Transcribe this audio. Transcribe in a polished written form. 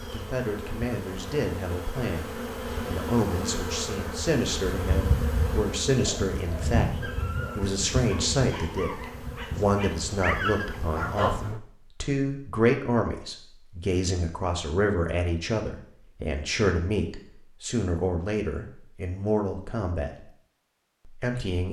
Confederate commanders did have a plan, and the omens which seemed sinister to him were sinister in fact. It was a strange sight to Dick, one that was not looked upon often. 2 great armies, gazing across a river at each other, and sure to meet, sooner or later, in mortal combat, emptying